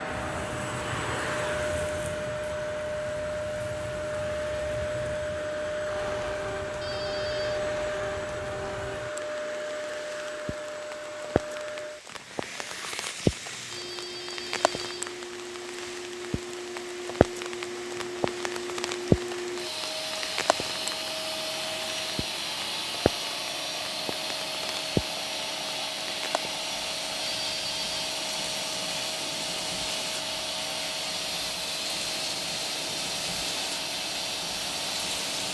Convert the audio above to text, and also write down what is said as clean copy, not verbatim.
(no speech)